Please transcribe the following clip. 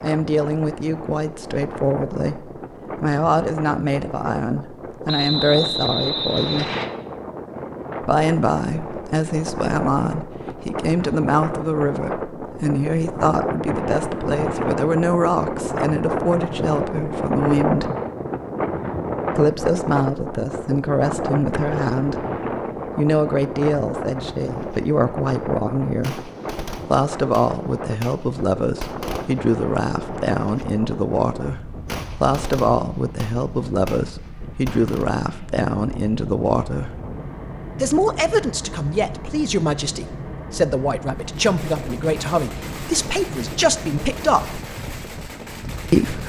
I am dealing with you quite straightforwardly. My heart is not made of iron, and I am very sorry for you. By and by, as he swam on, he came to the mouth of a river, and here he thought would be the best place, for there were no rocks, and it afforded shelter from the wind. Calypso smiled at this, and caressed him with her hand. "You know a great deal," said she, "but you are quite wrong here." Last of all, with the help of levers, he drew the raft down into the water. Last of all, with the help of levers, he drew the raft down into the water. "There's more evidence to come yet, please your majesty," said the White Rabbit, jumping up in a great hurry. "This paper has just been picked up." The thief